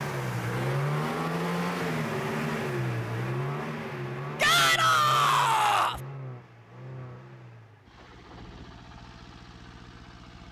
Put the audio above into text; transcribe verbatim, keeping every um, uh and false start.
Get off!